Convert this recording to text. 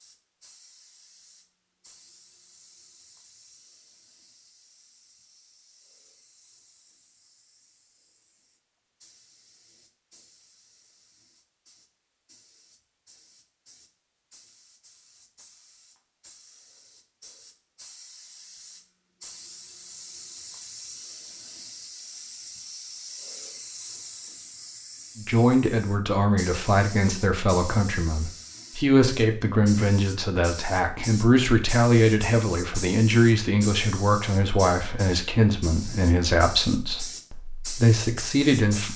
joined Edward's army to fight against their fellow countrymen. Hugh escaped the grim vengeance of that attack, and Bruce retaliated heavily for the injuries the English had worked on his wife and his kinsmen in his absence. They succeeded in